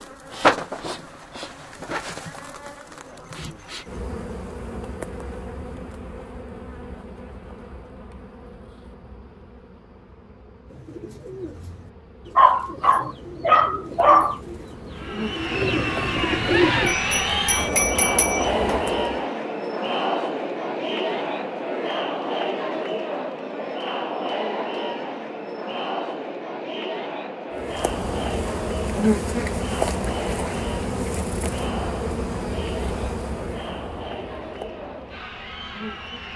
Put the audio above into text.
(no speech)